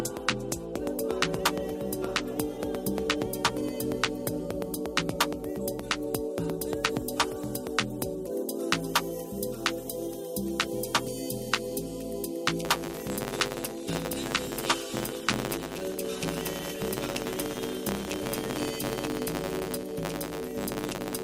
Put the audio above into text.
(no speech)